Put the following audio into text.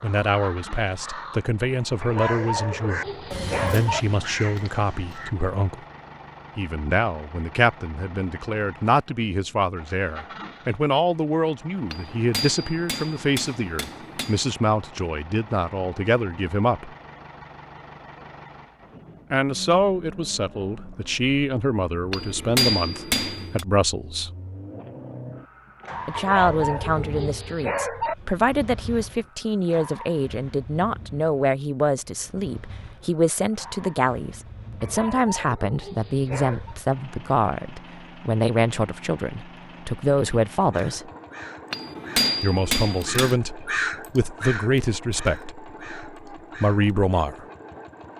When that hour was past, the conveyance of her letter was ensured. Then she must show the copy to her uncle. Even now, when the captain had been declared not to be his father's heir, and when all the world knew that he had disappeared from the face of the earth, Mrs. Mountjoy did not altogether give him up. And so it was settled that she and her mother were to spend the month at Brussels. A child was encountered in the streets. Provided that he was 15 years of age and did not know where he was to sleep, he was sent to the galleys. It sometimes happened that the exempts of the guard, when they ran short of children, took those who had fathers. Your most humble servant, with the greatest respect, Marie Bromar.